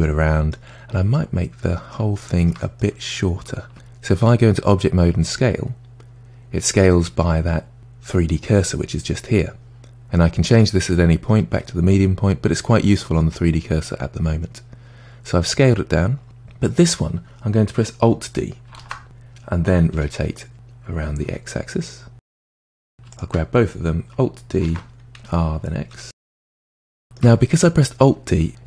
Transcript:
it around, and I might make the whole thing a bit shorter. So if I go into object mode and scale, it scales by that 3D cursor which is just here. And I can change this at any point back to the medium point, but it's quite useful on the 3D cursor at the moment. So I've scaled it down, but this one I'm going to press Alt-D and then rotate around the X-axis. I'll grab both of them, Alt-D, R, then X. Now because I pressed Alt-D,